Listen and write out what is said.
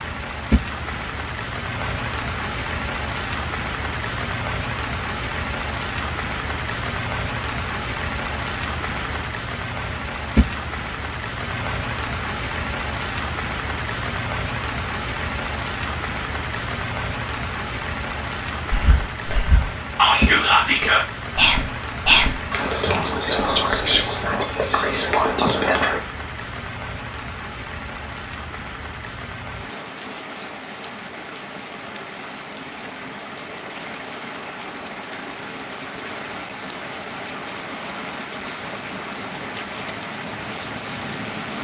(no speech)